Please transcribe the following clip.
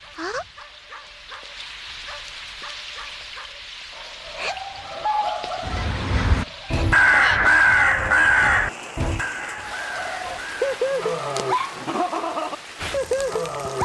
(no speech)